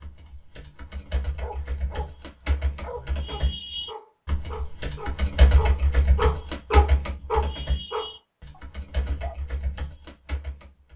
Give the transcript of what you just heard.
(no speech)